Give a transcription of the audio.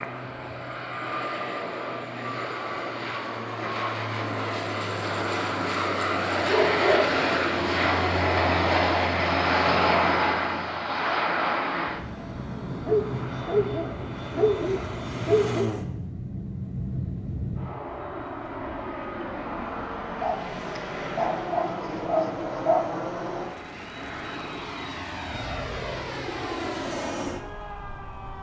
(no speech)